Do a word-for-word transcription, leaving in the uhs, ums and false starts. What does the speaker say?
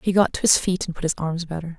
He got to his feet and put his arms about her.